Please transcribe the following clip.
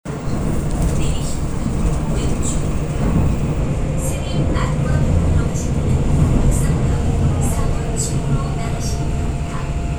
(no speech)